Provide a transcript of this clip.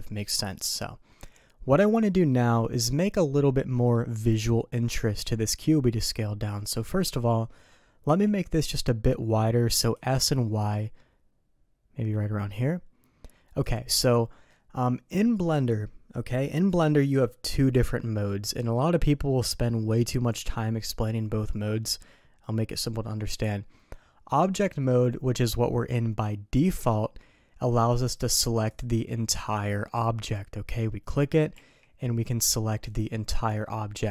makes sense. So what I want to do now is make a little bit more visual interest to this cube we just scaled down. So first of all, let me make this just a bit wider, so S and Y, maybe right around here. Okay, so in Blender, you have two different modes, and a lot of people will spend way too much time explaining both modes. I'll make it simple to understand. Object mode, which is what we're in by default, allows us to select the entire object, okay? We click it, and we can select the entire object.